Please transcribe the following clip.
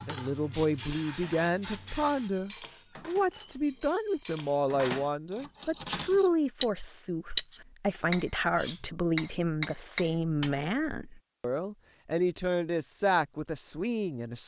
And little boy Blue began to ponder, "What's to be done with them all, I wonder?" "But truly, forsooth, I find it hard to believe him the same man." And he turned his sack with a swing and a